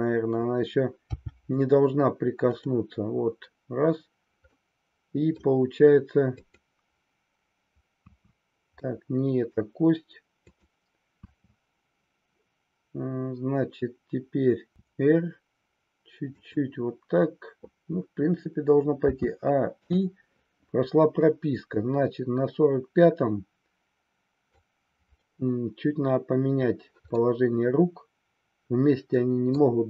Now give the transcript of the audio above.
Наверное, она еще не должна прикоснуться. Вот, раз. И получается... Так, не эта кость. Значит, теперь R. Чуть-чуть вот так. Ну, в принципе, должно пойти. И прошла прописка. Значит, на 45-м чуть надо поменять положение рук. Вместе они не могут